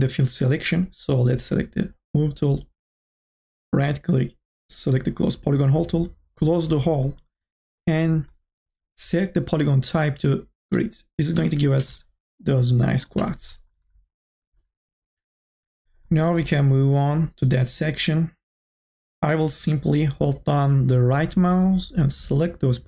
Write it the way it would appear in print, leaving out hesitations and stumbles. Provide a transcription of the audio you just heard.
the field selection. So let's select the move tool, right click, select the close polygon hole tool, close the hole, and set the polygon type to grid. This is going to give us those nice quads. Now we can move on to that section. I will simply hold down the right mouse and select those